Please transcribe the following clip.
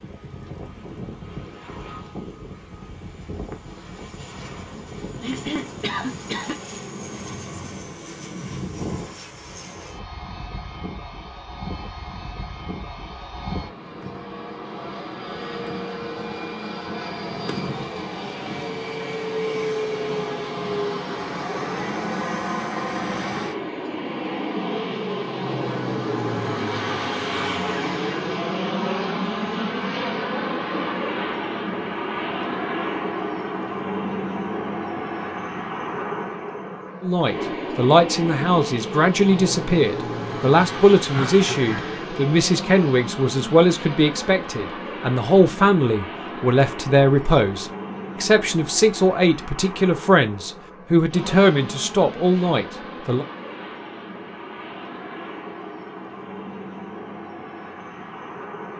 Night, the lights in the houses gradually disappeared. The last bulletin was issued that Mrs. Kenwigs was as well as could be expected, and the whole family were left to their repose, with the exception of 6 or 8 particular friends who had determined to stop all night.